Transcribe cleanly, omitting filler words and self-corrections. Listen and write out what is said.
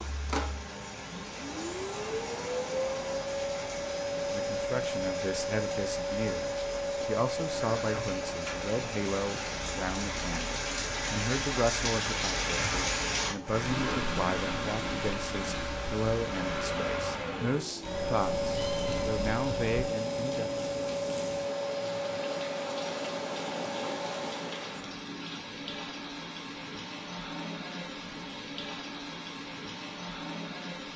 The construction of this edifice of mirrors. She also saw by glimpses a red halo round the candle, and heard the rustle of the cockroaches and the buzzing of the fly that flapped against his pillow and its space. Those thoughts, though now vague and indefinite,